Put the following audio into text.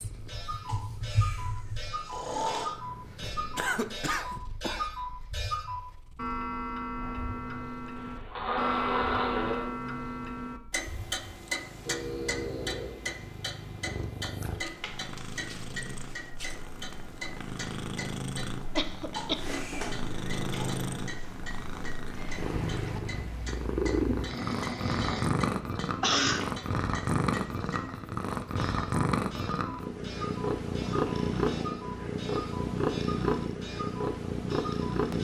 (no speech)